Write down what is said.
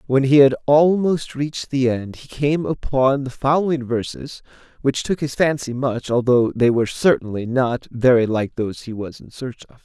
When he had almost reached the end, he came upon the following verses, which took his fancy much, although they were certainly not very like those he was in search of.